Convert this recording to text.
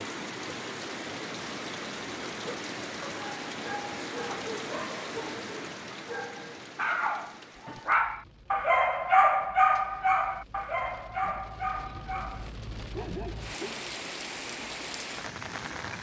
(no speech)